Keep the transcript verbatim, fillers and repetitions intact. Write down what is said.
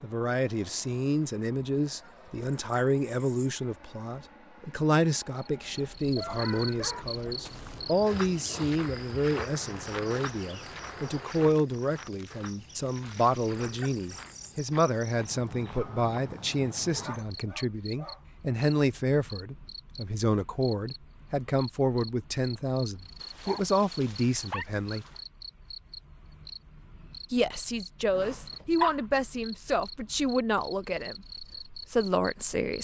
The variety of scenes and images, the untiring evolution of plot, the kaleidoscopic shifting of harmonious colors, all these seem of the very essence of Arabia, and to coil directly from some bottle of a genie. His mother had something put by that she insisted on contributing, and Henley Fairford, of his own accord, had come forward with ten thousand. It was awfully decent of Henley. "Yes, he's jealous. He wanted Bessie himself, but she would not look at him," said Lawrence seriously.